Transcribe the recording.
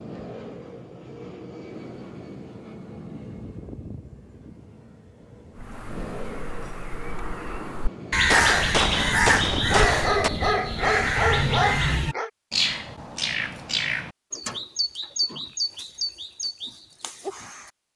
(no speech)